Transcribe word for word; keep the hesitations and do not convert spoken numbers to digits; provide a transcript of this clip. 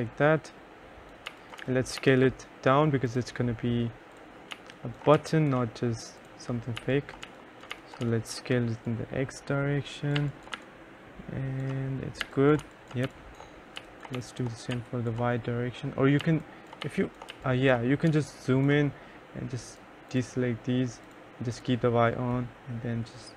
like that. Let's scale it down because it's going to be a button, not just something fake. So let's scale it in the X direction, and it's good. Yep. Let's do the same for the Y direction. Or you can, if you uh, yeah, you can just zoom in and just deselect these, just keep the Y on, and then just